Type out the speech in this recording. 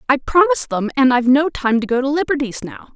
I promised them, and I've no time to go to Liberty's now.